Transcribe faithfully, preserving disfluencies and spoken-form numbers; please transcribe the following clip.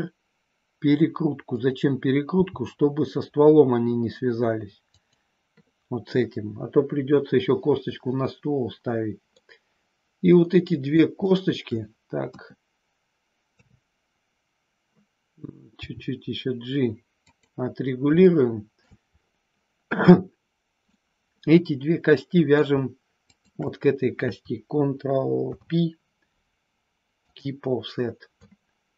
перекрутку. Зачем перекрутку? Чтобы со стволом они не связались. Вот с этим. А то придется еще косточку на ствол ставить. И вот эти две косточки. Так. Чуть-чуть еще G отрегулируем. Эти две кости вяжем вот к этой кости. контрол пи. Keep offset.